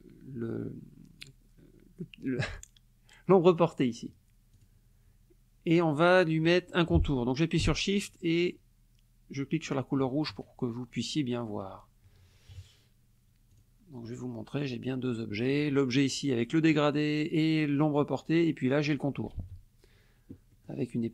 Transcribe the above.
l'ombre portée ici. Et on va lui mettre un contour. Donc j'appuie sur Shift et je clique sur la couleur rouge pour que vous puissiez bien voir. Donc je vais vous montrer, j'ai bien deux objets. L'objet ici avec le dégradé et l'ombre portée, et puis là j'ai le contour. Avec une